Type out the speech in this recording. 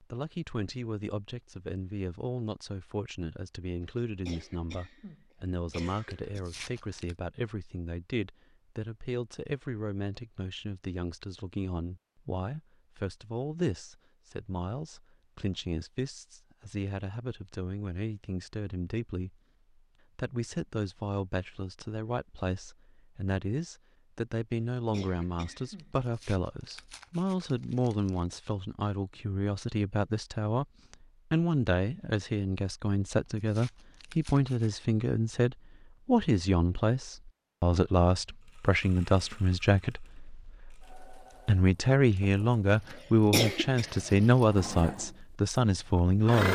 The lucky 20 were the objects of envy of all not so fortunate as to be included in this number, and there was a marked air of secrecy about everything they did that appealed to every romantic notion of the youngsters looking on. "Why, first of all, this," said Miles, clenching his fists, as he had a habit of doing when anything stirred him deeply, "that we set those vile bachelors to their right place, and that is, that they be no longer our masters, but our fellows." Miles had more than once felt an idle curiosity about this tower, and one day, as he and Gascoyne sat together, he pointed his finger and said, "What is yon place?" Miles at last, brushing the dust from his jacket, "An we tarry here longer, we will have chance to see no other sights. The sun is falling low."